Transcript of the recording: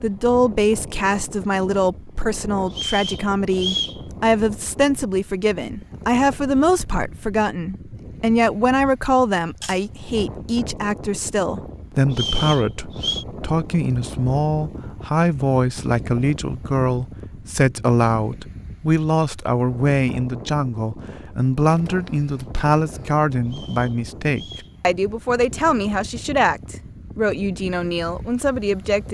The dull bass cast of my little personal tragicomedy I have ostensibly forgiven. I have for the most part forgotten. And yet when I recall them, I hate each actor still. Then the parrot, talking in a small, high voice like a little girl, said aloud, "We lost our way in the jungle and blundered into the palace garden by mistake." "I do before they tell me how she should act," wrote Eugene O'Neill when somebody objected